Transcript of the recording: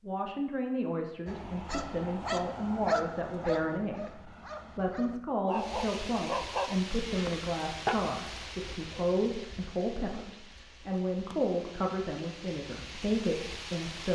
Wash and drain the oysters and put them in salt and water that will bear an egg. Let them scald till plump and put them in a glass jar with some cloves and whole peppers, and when cold, cover them with vinegar. Bake it in